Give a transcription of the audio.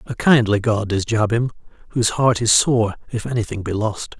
A kindly God is Jabim, whose heart is sore if anything be lost.